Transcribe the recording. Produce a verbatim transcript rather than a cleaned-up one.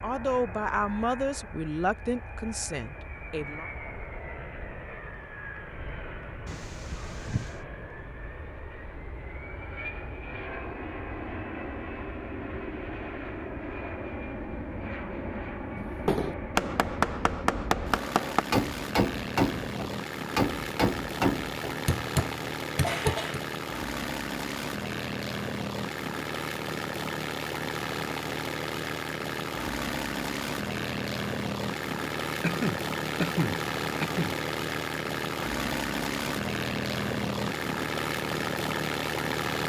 although by our mother's reluctant consent. A